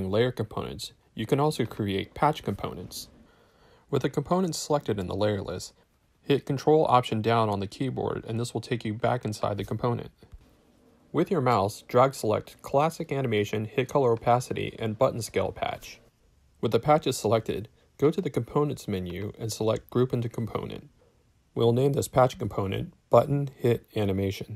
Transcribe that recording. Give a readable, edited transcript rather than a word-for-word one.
layer components, you can also create patch components. With the components selected in the layer list, hit Ctrl-Option down on the keyboard and this will take you back inside the component. With your mouse, drag select Classic Animation Hit Color Opacity and Button Scale Patch. With the patches selected, go to the Components menu and select Group into Component. We'll name this patch component Button Hit Animation.